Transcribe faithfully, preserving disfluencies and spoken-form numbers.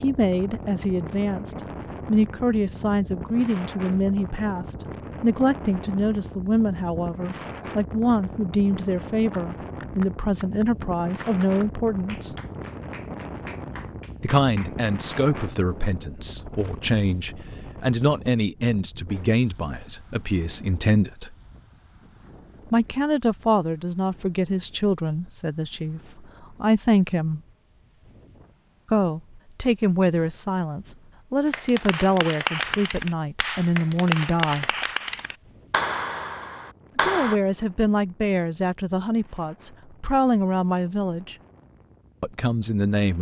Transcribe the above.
He made, as he advanced, many courteous signs of greeting to the men he passed, neglecting to notice the women, however, like one who deemed their favor in the present enterprise of no importance. The kind and scope of the repentance, or change, and not any end to be gained by it, appears intended. "My Canada father does not forget his children," said the chief. "I thank him. Go, take him where there is silence. Let us see if a Delaware can sleep at night and in the morning die." "The Delawares have been like bears after the honeypots, prowling around my village." "What comes in the name